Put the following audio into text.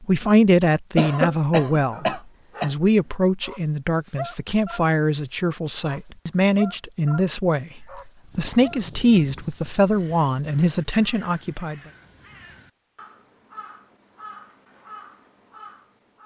We find it at the Navajo Well. As we approach in the darkness, the campfire is a cheerful sight. It's managed in this way. The snake is teased with the feather wand and his attention occupied by